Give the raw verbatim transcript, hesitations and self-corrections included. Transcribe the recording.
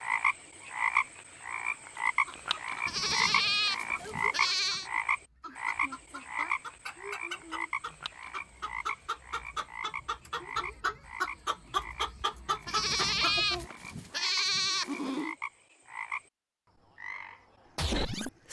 (no speech)